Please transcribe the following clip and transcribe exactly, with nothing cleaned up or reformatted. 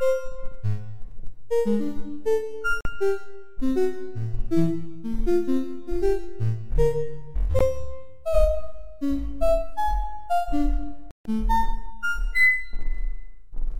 (no speech)